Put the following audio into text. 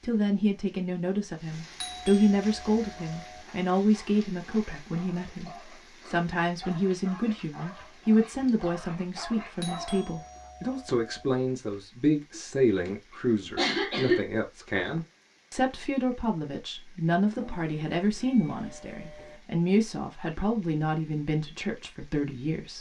Till then he had taken no notice of him, though he never scolded him, and always gave him a kopeck when he met him. Sometimes, when he was in good humor, he would send the boy something sweet from his table. It also explains those big sailing cruisers. Nothing else can. Except Fyodor Pavlovitch, none of the party had ever seen the monastery, and Miusov had probably not even been to church for 30 years.